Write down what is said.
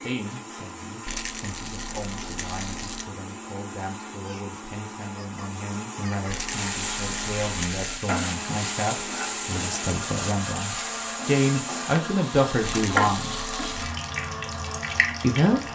Then, sent the performance design to them called them to over the pen camera on him. The mirror can be so clear when that's going on concept. With the study for Rembrandt. Jane, I shouldn't have done her too long. You know,